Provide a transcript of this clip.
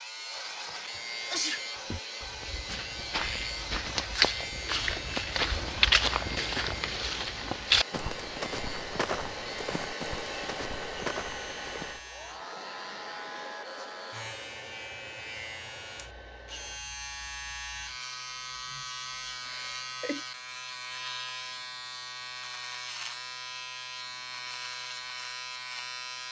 (no speech)